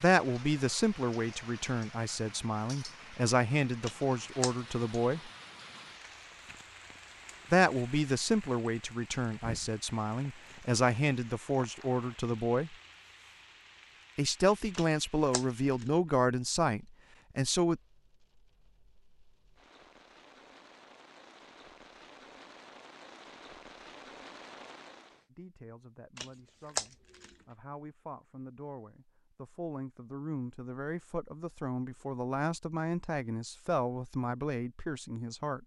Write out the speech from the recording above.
"That will be the simpler way to return," I said, smiling, as I handed the forged order to the boy. "That will be the simpler way to return," I said, smiling, as I handed the forged order to the boy. A stealthy glance below revealed no guard in sight, and so with details of that bloody struggle, of how we fought from the doorway, the full length of the room to the very foot of the throne before the last of my antagonists fell with my blade piercing his heart.